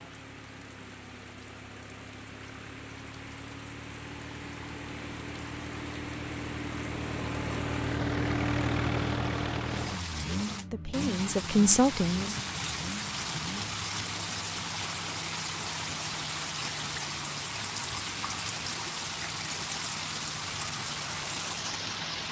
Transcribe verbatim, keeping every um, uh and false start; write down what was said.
The pains of consulting.